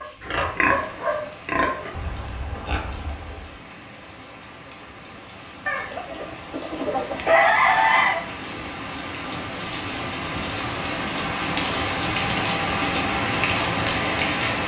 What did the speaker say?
(no speech)